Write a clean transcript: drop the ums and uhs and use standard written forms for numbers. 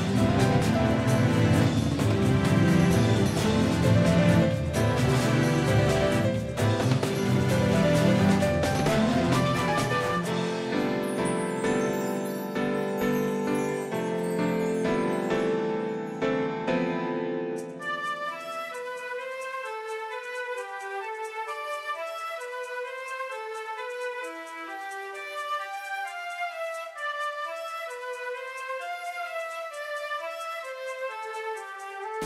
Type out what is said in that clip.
(no speech)